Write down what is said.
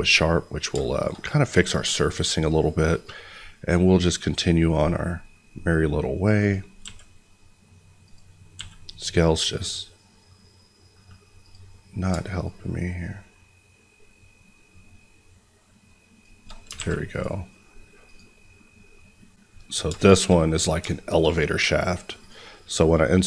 with sharp, which will kind of fix our surfacing a little bit. And we'll just continue on our merry little way. Scale's just not helping me here. There we go. So this one is like an elevator shaft. So when I